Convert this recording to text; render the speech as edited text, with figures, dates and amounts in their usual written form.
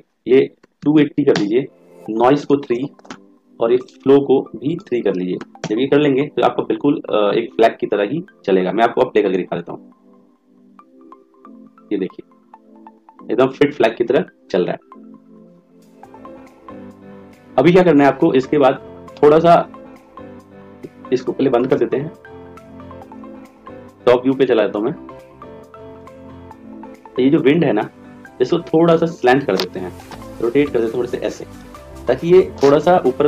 ये 280 कर दीजिए, नॉइस को 3 और इस फ्लो को भी 3 कर लीजिए। जब ये कर लेंगे तो आपको बिल्कुल एक फ्लैग की तरह ही चलेगा। मैं आपको प्ले करके दिखा देता हूँ। ये देखिए एकदम फिट फ्लैग की तरह चल रहा है। अभी क्या करना है आपको, इसके बाद थोड़ा सा इसको पहले बंद कर देते हैं। टॉप व्यू पे चला जाता हूं मैं। ये जो विंड है ना, इसको थोड़ा सा स्लैंट कर देते हैं, रोटेट कर देते हैं थोड़े से ऐसे, ताकि ये थोड़ा सा ऊपर